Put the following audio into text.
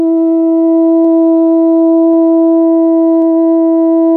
(no speech)